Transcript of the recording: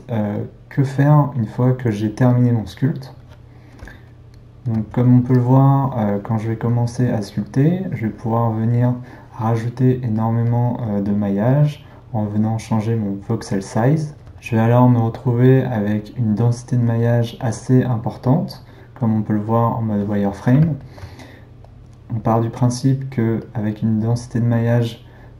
que faire une fois que j'ai terminé mon sculpte. Donc comme on peut le voir, quand je vais commencer à sculpter, je vais pouvoir venir rajouter énormément de maillage en venant changer mon voxel size. Je vais alors me retrouver avec une densité de maillage assez importante, comme on peut le voir en mode wireframe. On part du principe qu'avec une densité de maillage